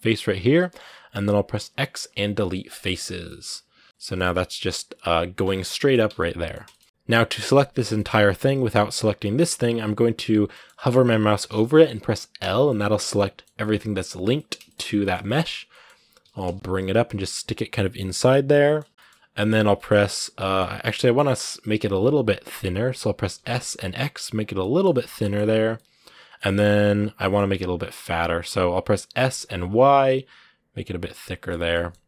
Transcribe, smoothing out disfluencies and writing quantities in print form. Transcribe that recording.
face right here, and then I'll press X and delete faces. So now that's just going straight up right there. Now to select this entire thing without selecting this thing, I'm going to hover my mouse over it and press L, and that'll select everything that's linked to that mesh. I'll bring it up and just stick it kind of inside there. And then I'll press, actually I want to make it a little bit thinner, so I'll press S and X, make it a little bit thinner there. And then I want to make it a little bit fatter, so I'll press S and Y, make it a bit thicker there.